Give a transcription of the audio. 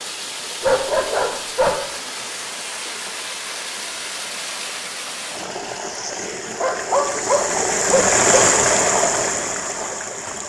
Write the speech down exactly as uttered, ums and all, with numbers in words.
(no speech)